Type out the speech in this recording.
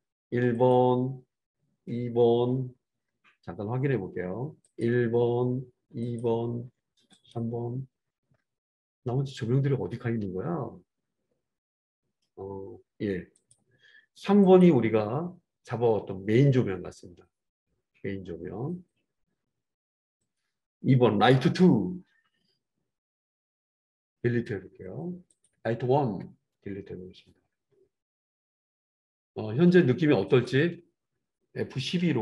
1번, 2번. 잠깐 확인해 볼게요. 1번, 2번, 3번. 나머지 조명들이 어디 가 있는 거야? 3번이 우리가 잡아왔던 메인 조명 같습니다. 메인 조명. 2번, 라이트 2. 딜리트 해볼게요. 라이트 1. 딜리트 해보겠습니다. 현재 느낌이 어떨지 F12로